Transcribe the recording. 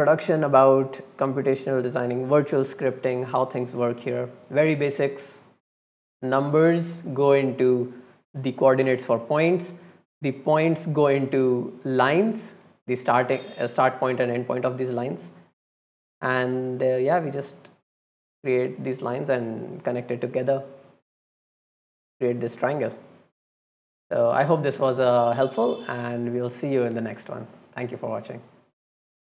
Introduction about computational designing, virtual scripting, how things work here. Very basics. Numbers go into the coordinates for points. The points go into lines, the start point and end point of these lines. And yeah, we just create these lines and connect it together, create this triangle. So I hope this was helpful, and we'll see you in the next one. Thank you for watching.